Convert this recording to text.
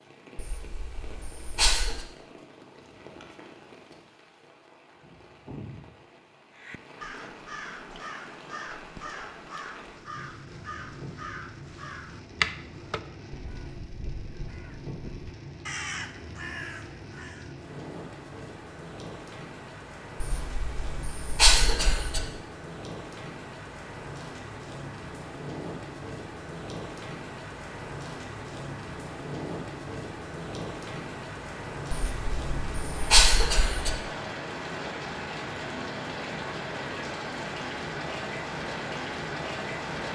(no speech)